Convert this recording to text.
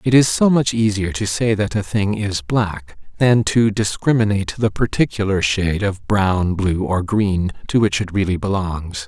It is so much easier to say that a thing is black than to discriminate the particular shade of brown, blue, or green to which it really belongs.